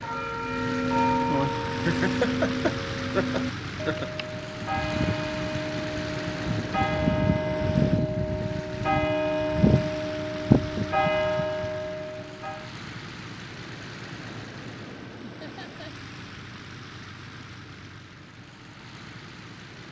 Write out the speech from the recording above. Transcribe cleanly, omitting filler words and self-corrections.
(no speech)